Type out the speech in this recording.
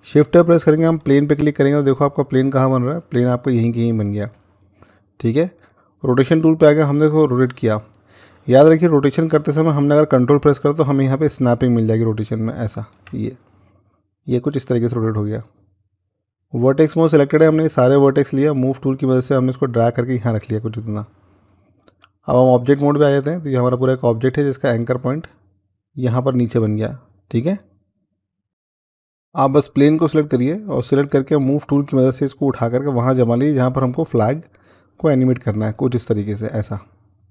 Shift press करेंगे, हम plane पे क्लिक करेंगे तो देखो आपका प्लेन कहाँ बन रहा है, प्लेन आपका यहीं कहीं बन गया। ठीक है, रोटेशन टूल पे आ गया, हमने देखो रोटेट किया। याद रखिए रोटेशन करते समय हमने अगर कंट्रोल प्रेस करा तो हमें यहाँ पे स्नैपिंग मिल जाएगी रोटेशन में, ऐसा ये कुछ इस तरीके से रोटेट हो गया। वर्टेक्स मोड सिलेक्टेड है, हमने सारे वर्टेक्स लिया, मूव टूल की वजह से हमने इसको ड्रैग करके यहाँ रख लिया कुछ इतना। अब हम ऑब्जेक्ट मोड पे आ जाते हैं, तो ये हमारा पूरा एक ऑब्जेक्ट है जिसका एंकर पॉइंट यहाँ पर नीचे बन गया। ठीक है, आप बस प्लेन को सिलेक्ट करिए और सिलेक्ट करके मूव टूल की मदद से इसको उठा करके वहाँ जमा लीजिए जहाँ पर हमको फ्लैग को एनिमेट करना है, कुछ इस तरीके से ऐसा।